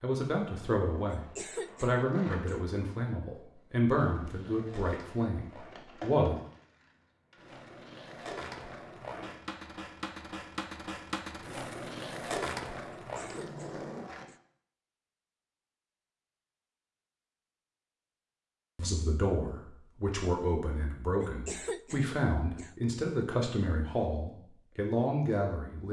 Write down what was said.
I was about to throw it away, but I remembered that it was inflammable and burned with a good bright flame. Whoa! Of the door, which were open and broken, we found, instead of the customary hall, a long gallery